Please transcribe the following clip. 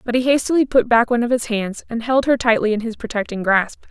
but he hastily put back one of his hands and held her tightly in his protecting grasp.